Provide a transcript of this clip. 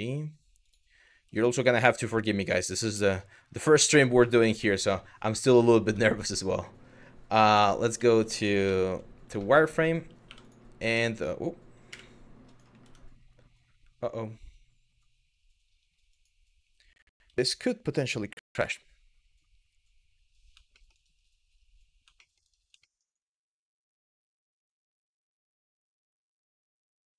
You're also gonna have to forgive me, guys. This is the first stream we're doing here, so I'm still a little bit nervous as well. Let's go to wireframe, and this could potentially crash.